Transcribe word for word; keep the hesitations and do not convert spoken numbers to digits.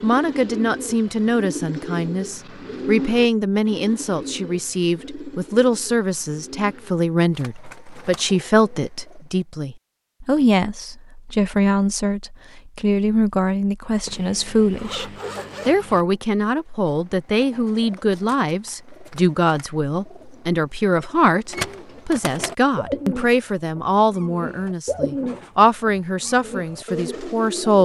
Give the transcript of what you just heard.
Monica did not seem to notice unkindness, repaying the many insults she received with little services tactfully rendered, but she felt it deeply. "Oh yes," Geoffrey answered, clearly regarding the question as foolish. "Therefore we cannot uphold that they who lead good lives, do God's will, and are pure of heart, possess God, and pray for them all the more earnestly, offering her sufferings for these poor souls